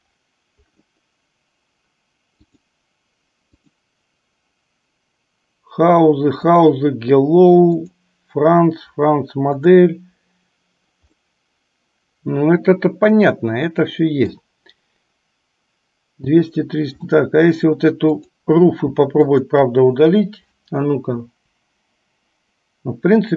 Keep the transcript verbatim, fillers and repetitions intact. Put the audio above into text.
Хаузы, Хаузы, Геллоу, Франц, Франц модель. Ну, это-то понятно, это все есть. двести тридцать. Так, а если вот эту руфы попробовать, правда, удалить? А ну-ка. Ну, в принципе.